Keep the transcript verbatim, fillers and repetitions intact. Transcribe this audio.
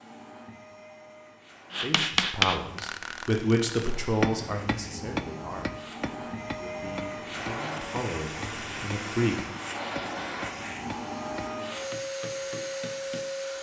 Basic powers with which the patrols are necessarily armed will be found following in a brief.